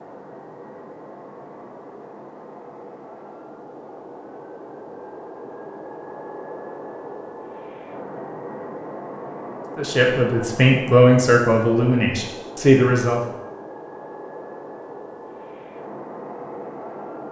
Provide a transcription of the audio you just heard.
The ship with its faint glowing circle of illumination. See the result.